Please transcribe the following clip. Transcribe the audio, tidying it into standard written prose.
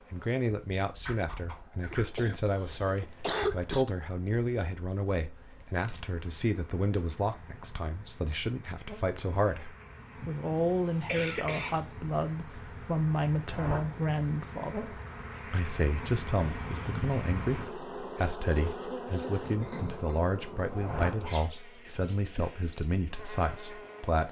and Granny let me out soon after, and I kissed her and said I was sorry, but I told her how nearly I had run away, and asked her to see that the window was locked next time, so that I shouldn't have to fight so hard. We all inherit our hot blood from my maternal grandfather. I say, just tell me, is the Colonel angry? Asked Teddy, as looking into the large, brightly lighted hall, he suddenly felt his diminutive size, flat,